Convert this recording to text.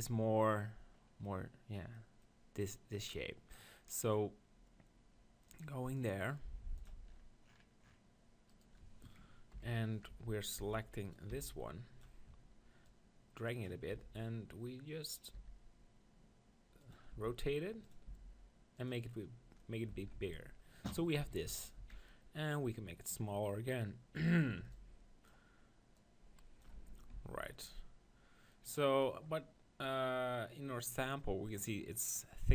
more yeah, this shape. So going there, and we're selecting this one, dragging it a bit, and we just rotate it and make it be bigger. So we have this, and we can make it smaller again. Right. So, but in our sample, we can see it's thick.